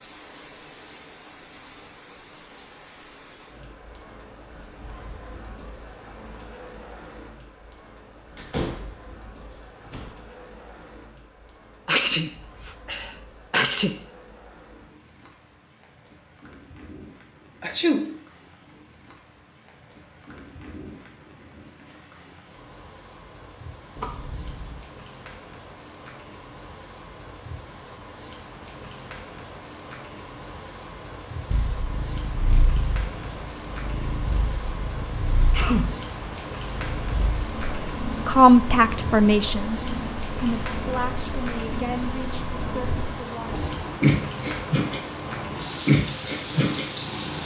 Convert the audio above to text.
Action! Action! Achoo! Compact formations. And a splash when they again reach the surface of the water.